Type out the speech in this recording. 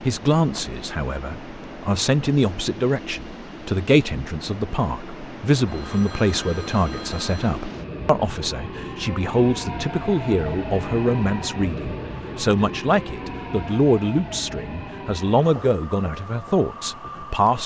His glances, however, are sent in the opposite direction, to the gate entrance of the park, visible from the place where the targets are set up. Our officer, she beholds the typical hero of her romance reading, so much like it that Lord Lutestring has long ago gone out of her thoughts, past